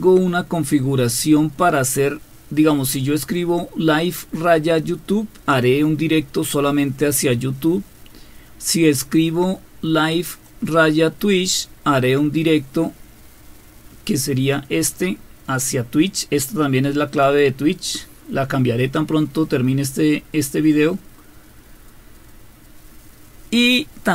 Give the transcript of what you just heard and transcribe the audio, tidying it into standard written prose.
una configuración para hacer, digamos, si yo escribo live raya YouTube, haré un directo solamente hacia YouTube. Si escribo live raya Twitch, haré un directo que sería este hacia Twitch. Esta también es la clave de Twitch, la cambiaré tan pronto termine este video. Y